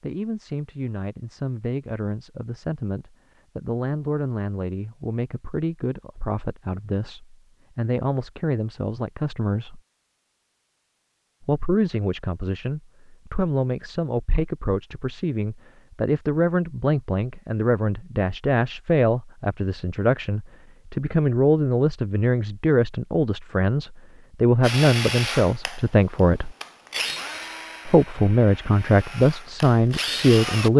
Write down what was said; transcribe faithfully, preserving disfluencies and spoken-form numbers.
They even seem to unite in some vague utterance of the sentiment that the landlord and landlady will make a pretty good profit out of this, and they almost carry themselves like customers. While perusing which composition, Twemlow makes some opaque approach to perceiving that if the Reverend blank blank and the Reverend dash dash fail, after this introduction, to become enrolled in the list of Veneering's dearest and oldest friends, they will have none but themselves to thank for it. Hopeful marriage contract thus signed, sealed, and delivered